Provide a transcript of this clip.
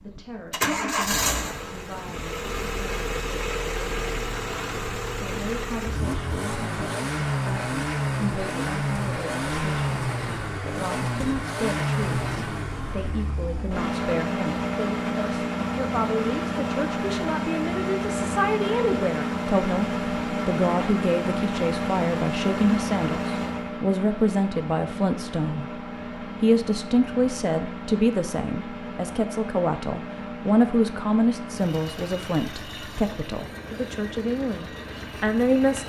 The terror of the environment. No conversation they equally could not spare him. If your father leaves the church, we shall not be admitted into society anywhere. Tell him the god who gave the Quiches fire by shaking his sandals was represented by a flint stone. He is distinctly said to be the same as Quetzalcoatl, one of whose commonest symbols was a flint, Tecuhtli, the Church of England, and they must